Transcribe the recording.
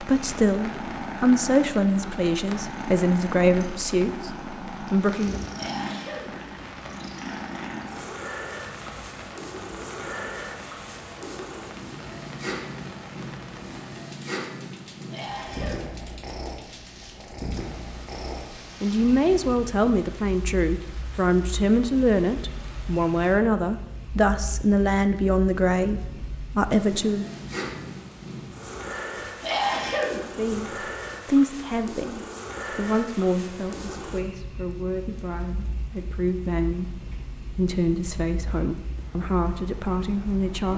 But still, unsocial in his pleasures, as in his graver pursuits, and brooking And you may as well tell me the plain truth, for I am determined to learn it, one way or another. Thus, in the land beyond the grave, are ever to be. Things have been. For once more he felt his quest for a worthy bride had proved vain, and turned his face home on half to departing from their child.